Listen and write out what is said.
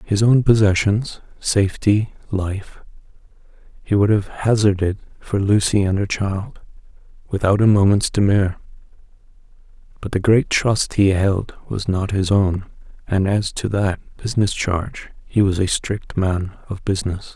his own possessions, safety, life, he would have hazarded for Lucy and her child, without a moment's demur. But the great trust he held was not his own, and as to that business charge, he was a strict man of business.